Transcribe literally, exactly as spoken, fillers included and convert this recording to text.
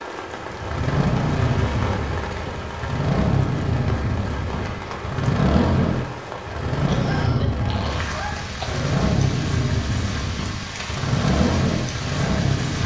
(no speech)